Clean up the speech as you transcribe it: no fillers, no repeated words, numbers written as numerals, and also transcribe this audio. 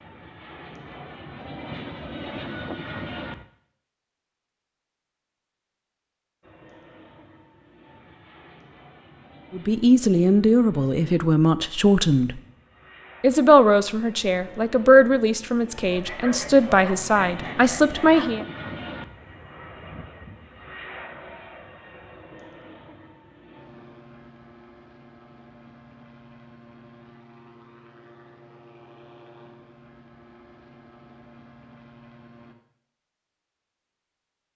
It would be easily endurable if it were much shortened. Isabel rose from her chair, like a bird released from its cage, and stood by his side. I slipped my hand.